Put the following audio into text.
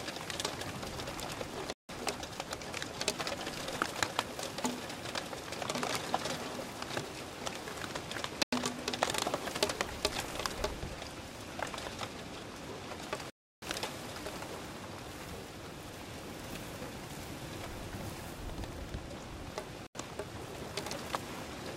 (no speech)